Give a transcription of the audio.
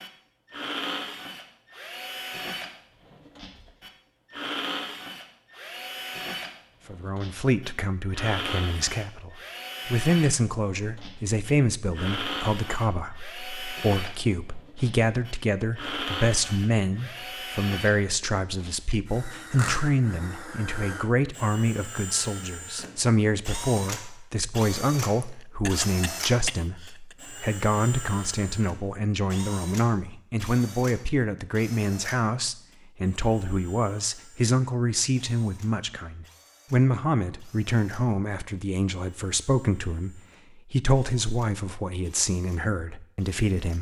For the Roman fleet to come to attack him in his capital. Within this enclosure is a famous building called the Kaaba, or Cube. He gathered together the best men from the various tribes of his people and trained them into a great army of good soldiers. Some years before, this boy's uncle, who was named Justin, had gone to Constantinople and joined the Roman army. And when the boy appeared at the great man's house and told who he was, his uncle received him with much kindness. When Muhammad returned home after the angel had first spoken to him, he told his wife of what he had seen and heard, and defeated him.